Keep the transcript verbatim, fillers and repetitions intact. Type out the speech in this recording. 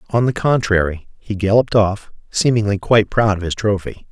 On the contrary, he galloped off, seemingly quite proud of his trophy.